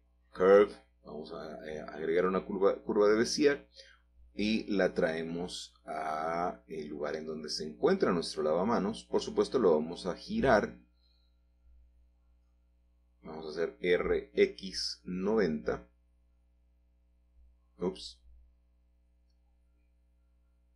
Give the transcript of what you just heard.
curve, vamos a agregar una curva de Bézier y la traemos a el lugar en donde se encuentra nuestro lavamanos. Por supuesto lo vamos a girar. Vamos a hacer RX90. Ups.